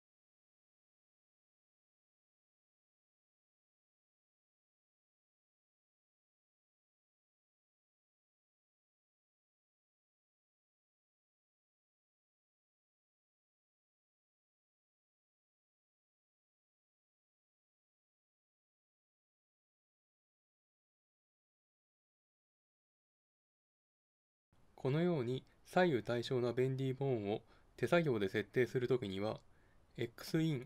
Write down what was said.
このように左右対称なベンディーボーンを手作業で設定するときには、Xin